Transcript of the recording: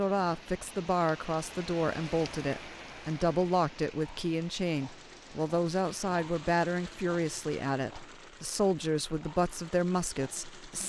Laura fixed the bar across the door and bolted it, and double-locked it with key and chain, while those outside were battering furiously at it. The soldiers, with the butts of their muskets,